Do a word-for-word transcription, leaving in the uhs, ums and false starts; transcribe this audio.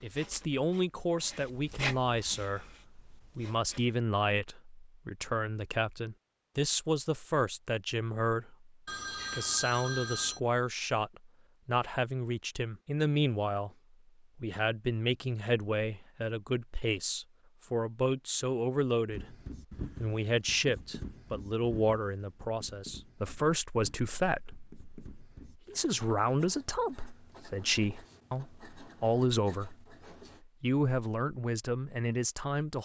If it's the only course that we can lie, sir, we must even lie it," returned the captain. This was the first that Jim heard, the sound of the squire's shot not having reached him. In the meanwhile we had been making headway at a good pace for a boat so overloaded, and we had shipped but little water in the process. The first was too fat. "He's as round as a top," said she. "Now all is over. You have learnt wisdom, and it is time to